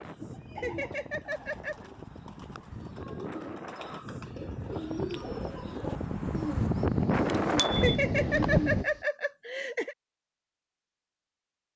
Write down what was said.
(no speech)